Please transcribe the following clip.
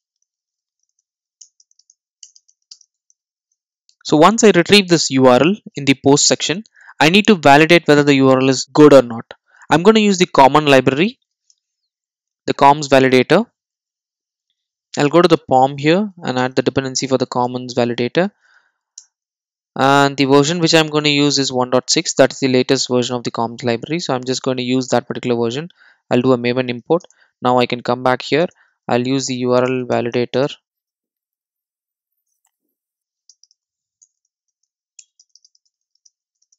So once I retrieve this URL in the post section, I need to validate whether the URL is good or not. I'm going to use the common library, the comms validator. I'll go to the POM here and add the dependency for the commons validator. And the version which I'm going to use is 1.6. That's the latest version of the comms library. So I'm just going to use that particular version. I'll do a Maven import. Now I can come back here. I'll use the URL validator.